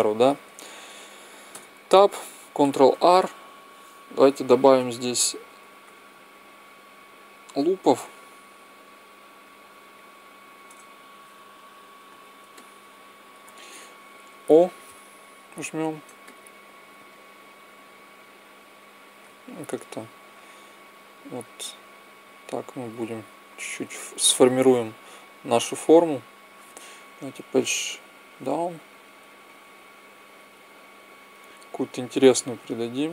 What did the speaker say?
Да? Tab, Ctrl-R. Давайте добавим здесь лупов. О, жмем. Как-то вот так мы будем чуть-чуть сформируем нашу форму. Давайте patch down. Какую-то интересную придадим.